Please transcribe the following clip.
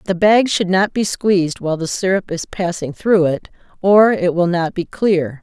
The bag should not be squeezed while the syrup is passing through it, or it will not be clear.